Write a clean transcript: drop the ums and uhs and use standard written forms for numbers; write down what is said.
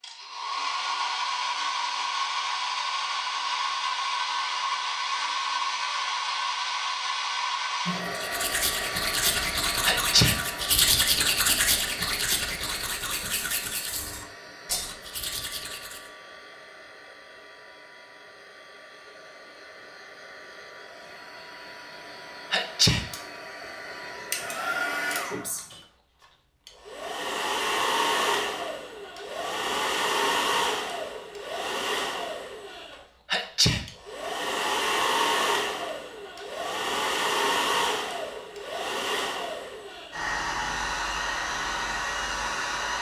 Oops.